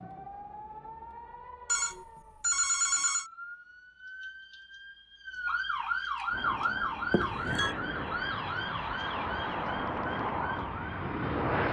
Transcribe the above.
(no speech)